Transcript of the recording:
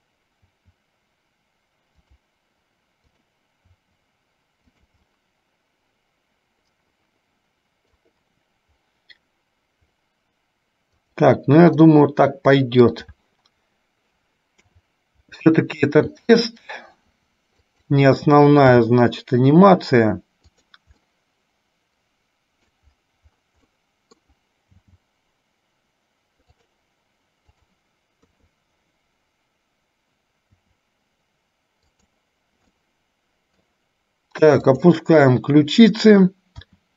Так, ну я думаю, так пойдет. Все-таки этот тест не основная, значит, анимация. Так, опускаем ключицы